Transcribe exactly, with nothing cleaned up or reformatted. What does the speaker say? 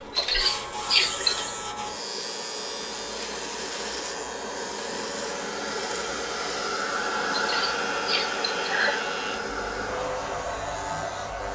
(no speech)